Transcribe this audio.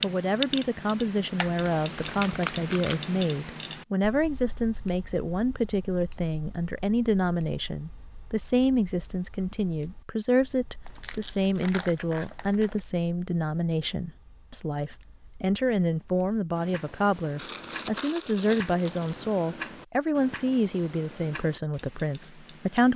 For whatever be the composition whereof the complex idea is made, whenever existence makes it one particular thing under any denomination, the same existence continued preserves it the same individual under the same denomination. This life, enter and inform the body of a cobbler. As soon as deserted by his own soul, everyone sees he would be the same person with the prince. Account